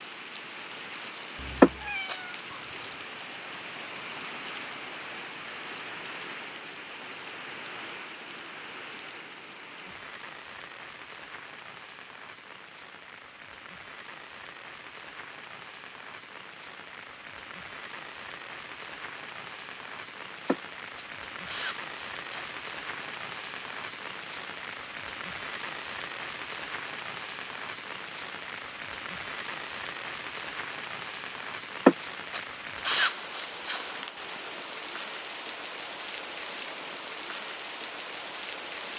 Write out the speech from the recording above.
(no speech)